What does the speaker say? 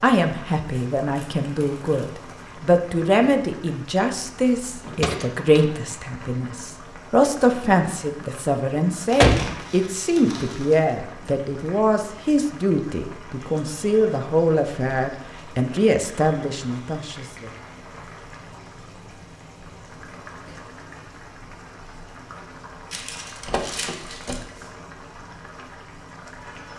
I am happy when I can do good, but to remedy injustice is the greatest happiness. Rostov fancied the sovereign said. It seemed to Pierre that it was his duty to conceal the whole affair and re-establish Natasha's life.